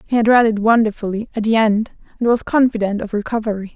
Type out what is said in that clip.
He had rallied wonderfully at the end and was confident of recovery.